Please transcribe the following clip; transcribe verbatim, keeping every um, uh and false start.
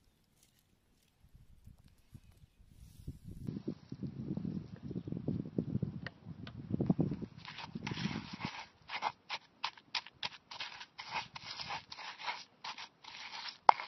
(no speech)